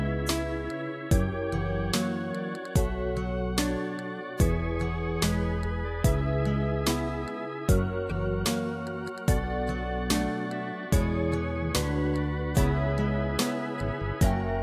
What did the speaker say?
(no speech)